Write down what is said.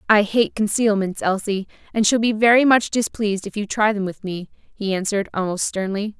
I hate concealments, Elsie, and shall be very much displeased if you try them with me, he answered almost sternly.